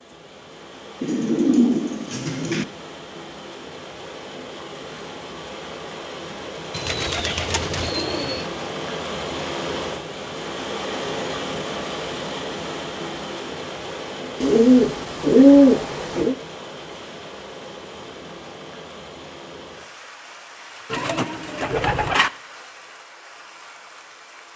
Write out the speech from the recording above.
(no speech)